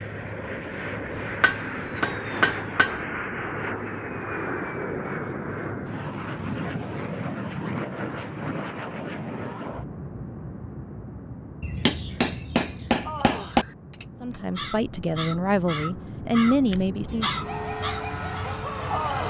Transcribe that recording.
Sometimes fight together in rivalry, and many may be seen